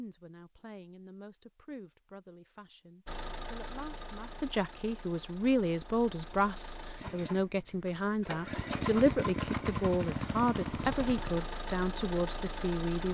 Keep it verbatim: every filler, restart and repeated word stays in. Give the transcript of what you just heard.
were now playing in the most approved brotherly fashion, till at last Master Jackie, who was really as bold as brass, there was no getting behind that, deliberately kicked the ball as hard as ever he could down towards the seaweedy